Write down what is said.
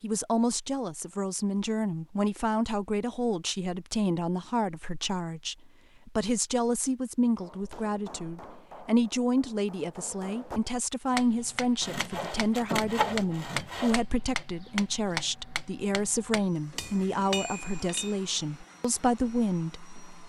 He was almost jealous of Rosamond Jernam when he found how great a hold she had obtained on the heart of her charge. But his jealousy was mingled with gratitude, and he joined Lady Eversleigh in testifying his friendship for the tender-hearted woman who had protected and cherished the heiress of Raynham in the hour of her desolation. By the wind,